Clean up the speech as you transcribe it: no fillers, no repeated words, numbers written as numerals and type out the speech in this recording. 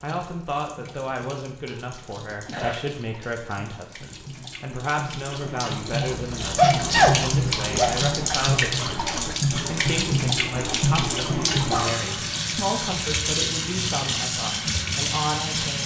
I often thought that though I wasn't good enough for her, I should make her a kind husband, and perhaps know her value better than another, and in this way I reconciled it to myself, and came to think it might be possible for me to be married. Small comfort, but it would do some, I thought. And on I came.